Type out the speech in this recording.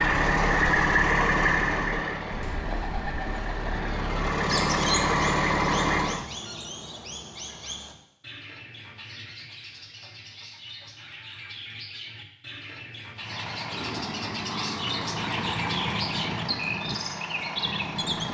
(no speech)